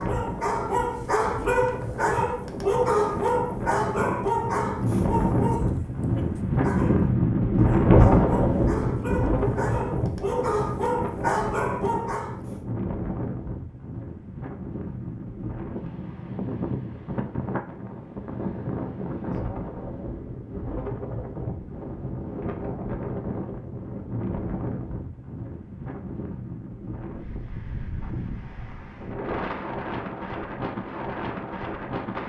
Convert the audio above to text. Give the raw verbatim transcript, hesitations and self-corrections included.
(no speech)